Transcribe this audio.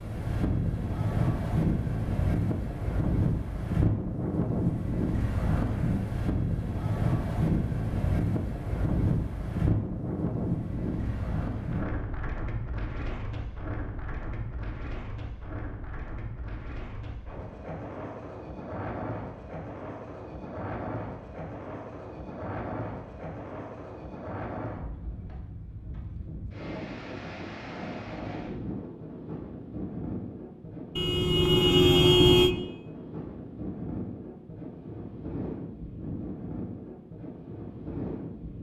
(no speech)